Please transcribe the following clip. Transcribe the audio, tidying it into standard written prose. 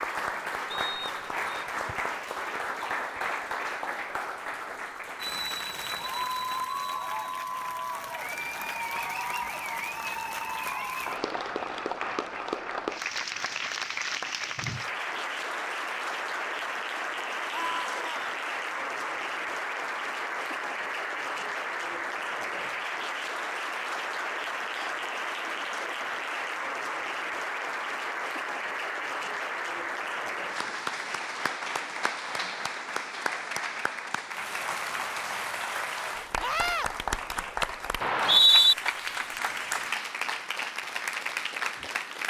(no speech)